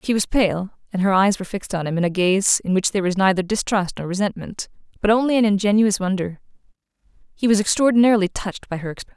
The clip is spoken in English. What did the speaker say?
He was pale, and her eyes were fixed on him in a gaze in which there was neither distrust nor resentment, but only an ingenuous wonder. He was extraordinarily touched by her expression.